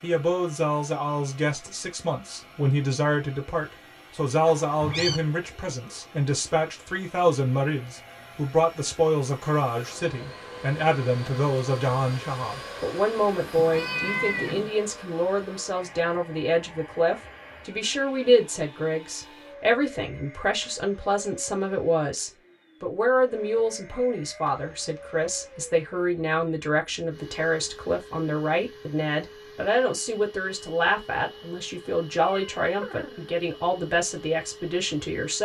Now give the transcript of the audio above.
He abode Zalzaal's guest 6 months, when he desired to depart. So Zalzaal gave him rich presents, and dispatched 3,000 Marids, who brought the spoils of Karaj city, and added them to those of Jahan Shah. But one moment, boy. Do you think the Indians can lower themselves down over the edge of the cliff? To be sure we did, said Griggs. Everything, and precious unpleasant some of it was. But where are the mules and ponies, father? Said Chris, as they hurried now in the direction of the terraced cliff on their right, with Ned. But I don't see what there is to laugh at, unless you feel jolly triumphant in getting all the best of the expedition to yourself.